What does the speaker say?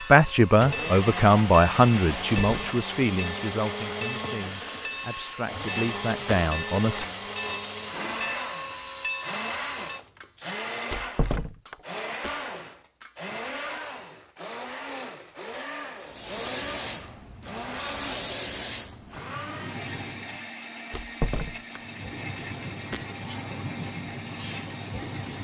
Bathsheba, overcome by 100 tumultuous feelings resulting from sin, abstractedly sat down on a